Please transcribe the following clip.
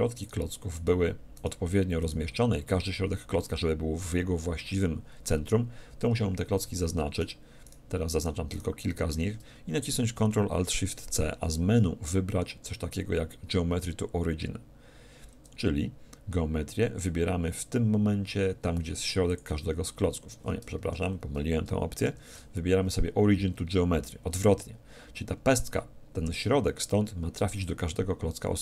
środki klocków były odpowiednio rozmieszczone i każdy środek klocka, żeby był w jego właściwym centrum, to musiałem te klocki zaznaczyć. Teraz zaznaczam tylko kilka z nich i nacisnąć Ctrl-Alt-Shift-C, a z menu wybrać coś takiego jak Geometry to Origin, czyli geometrię wybieramy w tym momencie tam, gdzie jest środek każdego z klocków. O nie, przepraszam, pomyliłem tę opcję. Wybieramy sobie Origin to Geometry, odwrotnie. Czyli ta pestka, ten środek stąd ma trafić do każdego klocka